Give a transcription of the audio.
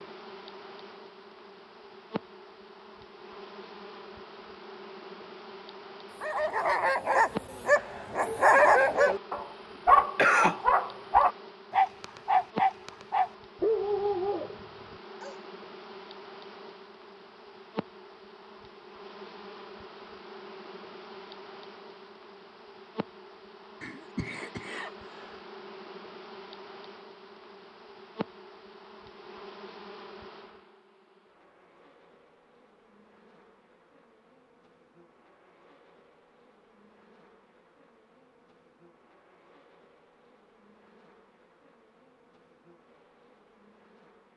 (no speech)